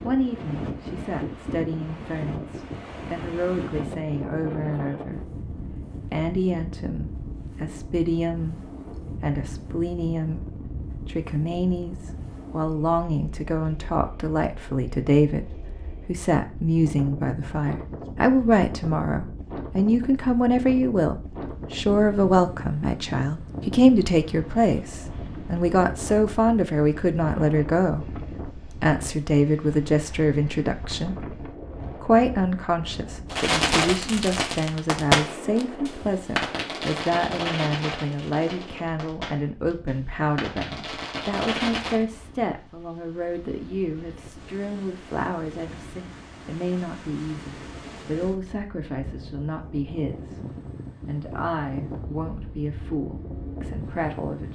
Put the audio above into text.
One evening she sat studying phones, then heroically saying over and over, Andiantum, Aspidium, and Asplenium, Trichomanes, while longing to go and talk delightfully to David, who sat musing by the fire. I will write tomorrow, and you can come whenever you will, sure of a welcome, my child. She came to take your place, and we got so fond of her we could not let her go, answered David with a gesture of introduction, quite unconscious that his position just then was about as safe and pleasant as that of a man between a lighted candle and an open powder barrel. That was my first step along a road that you have strewn with flowers ever since. It may not be easy, but all the sacrifices shall not be his, and I won't be a fool and prattle of a